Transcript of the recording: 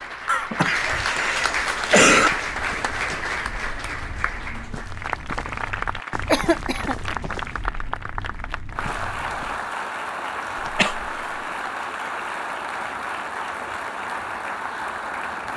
(no speech)